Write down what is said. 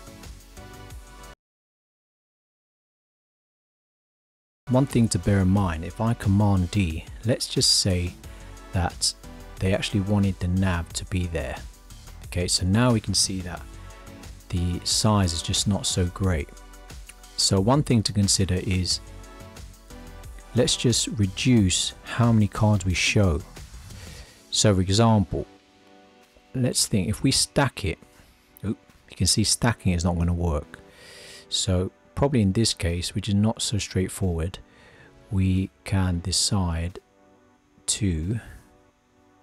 One thing to bear in mind, if I command D, let's just say that they actually wanted the nav to be there. Okay, so now we can see that the size is just not so great. So one thing to consider is, let's just reduce how many cards we show. So for example, let's think if we stack it, you can see stacking is not going to work. So probably in this case, which is not so straightforward, we can decide to